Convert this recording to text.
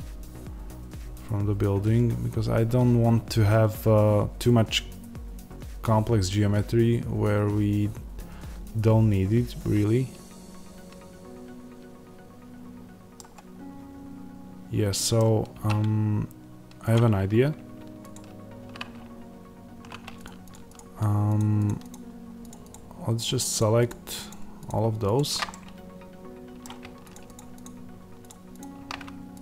from the building, because I don't want to have too much complex geometry where we don't need it really. Yeah, so I have an idea. Let's just select all of those.